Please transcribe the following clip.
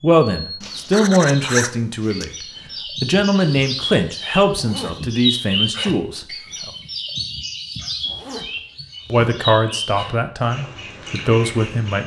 Well then, still more interesting to relate. A gentleman named Clint helps himself to these famous jewels. Why the cards stopped that time? That those with him might